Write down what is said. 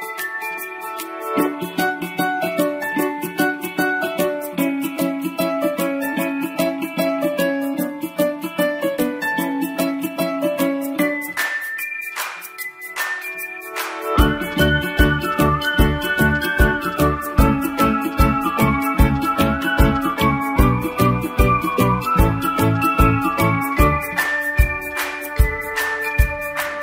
(no speech)